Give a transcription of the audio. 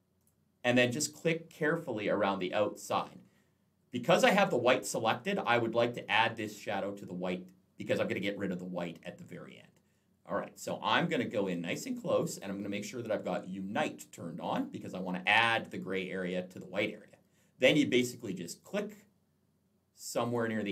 and then just click carefully around the outside. Because I have the white selected, I would like to add this shadow to the white because I'm going to get rid of the white at the very end. All right, so I'm going to go in nice and close, and I'm going to make sure that I've got Unite turned on because I want to add the gray area to the white area. Then you basically just click somewhere near the